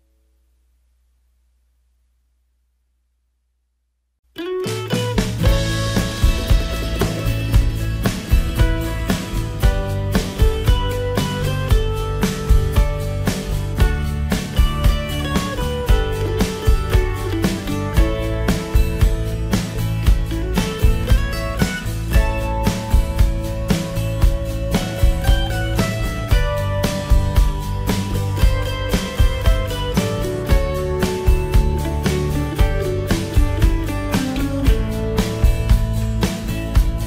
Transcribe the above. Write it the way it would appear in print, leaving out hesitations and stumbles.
(no speech)